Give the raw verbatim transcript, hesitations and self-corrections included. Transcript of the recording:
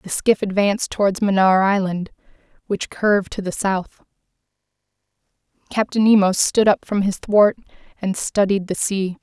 The skiff advanced towards Manar Island, which curved to the south. Captain Nemo stood up from his thwart and studied the sea.